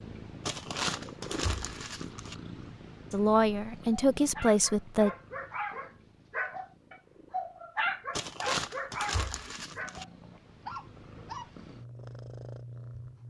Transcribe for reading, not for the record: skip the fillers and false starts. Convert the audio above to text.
the lawyer and took his place with the...